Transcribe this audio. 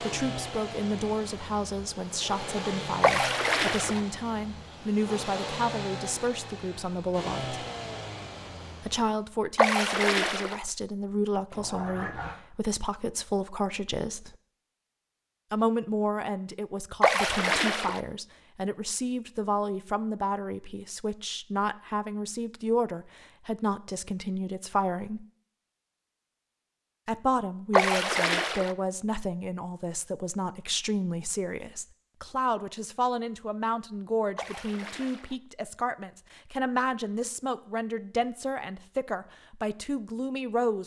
The troops broke in the doors of houses whence shots had been fired. At the same time, maneuvers by the cavalry dispersed the groups on the boulevard. A child 14 years of age was arrested in the Rue de la Cossonnerie, with his pockets full of cartridges. A moment more, and it was caught between two fires, and it received the volley from the battery piece, which, not having received the order, had not discontinued its firing. At bottom, we will observe, there was nothing in all this that was not extremely serious. Cloud which has fallen into a mountain gorge between two peaked escarpments can imagine this smoke rendered denser and thicker by two gloomy rows